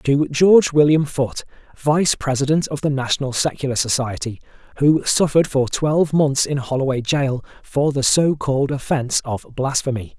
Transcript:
to George William Foote, Vice President of the National Secular Society, who suffered for 12 months in Holloway Jail for the so-called offence of blasphemy.